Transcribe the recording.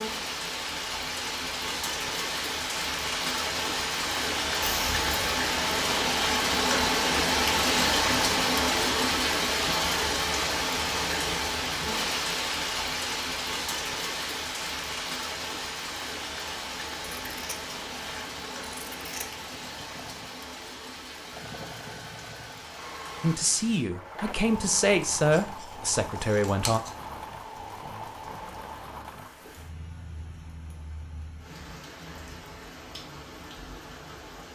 To see you. I came to say, sir, the secretary went on.